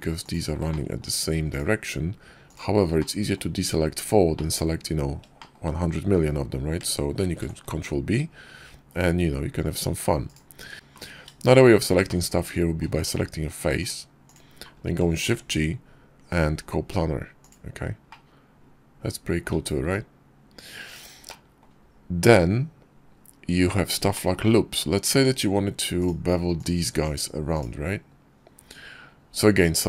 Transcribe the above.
because these are running at the same direction. However, it's easier to deselect 4 than select, 100 million of them, right? So then you can Control B and, you can have some fun. Another way of selecting stuff here would be by selecting a face, then going Shift G and coplanar, okay? That's pretty cool too, right? Then you have stuff like loops. Let's say that you wanted to bevel these guys around, right? So again,